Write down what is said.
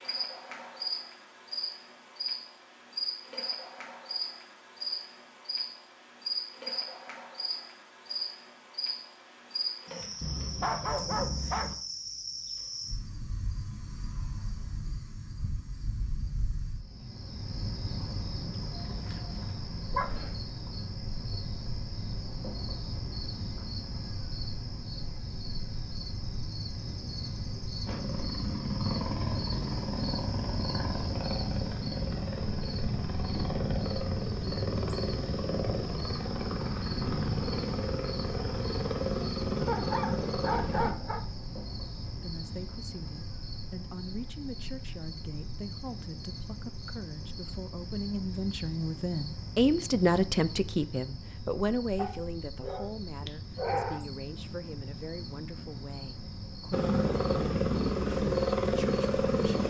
They proceeded, and on reaching the churchyard gate they halted to pluck up courage before opening and venturing within. Ames did not attempt to keep him, but went away feeling that the whole matter was being arranged for him in a very wonderful way.